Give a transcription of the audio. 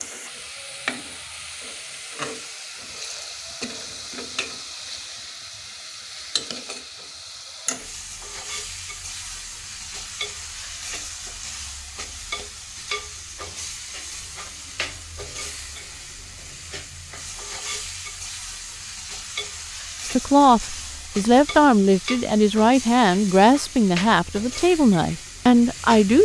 The cloth, his left arm lifted and his right hand grasping the haft of the table knife. And I do